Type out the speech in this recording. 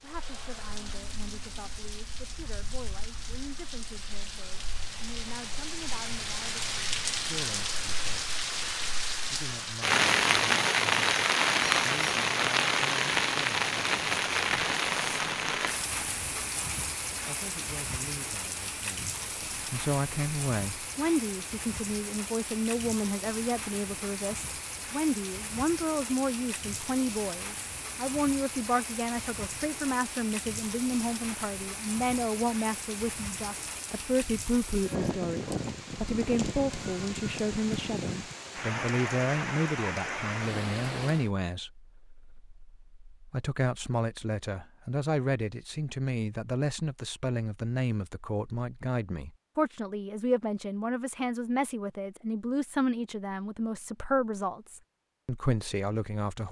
Perhaps it should have ironed it, Nandika thought believed, but Peter, boy-like, was indifferent to his hair clothes, and he was now jumping about in the wild street. Sure, he said. You do not mind. I thought it was a new time with me, and so I came away. Wendy, he continued in a voice that no woman has ever yet been able to resist. Wendy, one girl is more use than 20 boys. I warn you, if you bark again, I shall go straight for Master and Mrs. and bring them home from the party, and then won't Master with you just. At first he pooh-poohed the story, but he became thoughtful when she showed him the shadow. Don't believe there ain't nobody at that time living here, or anywheres. I took out Smollett's letter, and as I read it, it seemed to me that the lesson of the spelling of the name of the court might guide me. Fortunately, as we have mentioned, one of his hands was messy with it, and he blew some on each of them with the most superb results. And Quincy are looking after